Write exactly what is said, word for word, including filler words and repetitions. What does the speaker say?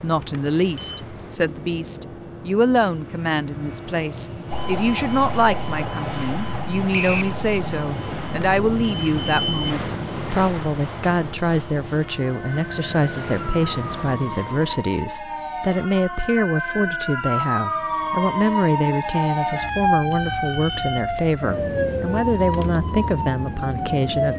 "Not in the least," said the beast. "You alone command in this place. If you should not like my company, you need only say so, and I will leave you that moment." Probable that God tries their virtue and exercises their patience by these adversities, that it may appear what fortitude they have, and what memory they retain of his former wonderful works in their favor, and whether they will not think of them upon occasion of